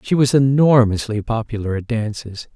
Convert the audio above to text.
She was enormously popular at dances.